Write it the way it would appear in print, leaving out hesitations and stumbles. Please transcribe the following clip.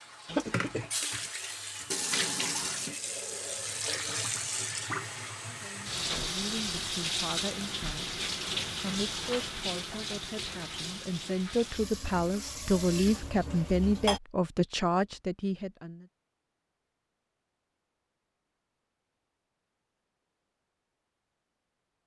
Meeting between father and child. Amidst was told her what had happened and sent her to the palace to relieve Captain Bennydeck of the charge that he had undertaken.